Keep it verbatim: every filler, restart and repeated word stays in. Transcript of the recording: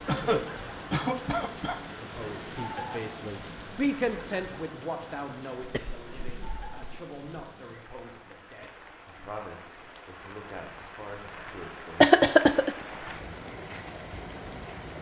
Peter fiercely. Be content with what thou knowest of the living, and trouble not the repose of the dead. My province is to look out as far as it could.